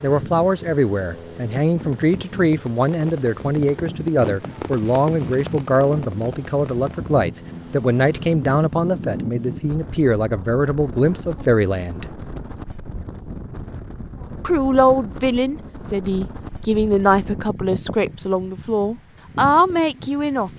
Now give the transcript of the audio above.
There were flowers everywhere, and hanging from tree to tree from one end of their 20 acres to the other were long and graceful garlands of multicolored electric lights that when night came down upon the fete made the scene appear like a veritable glimpse of fairyland. "Cruel old villain," said he, giving the knife a couple of scrapes along the floor. "I'll make you an offer.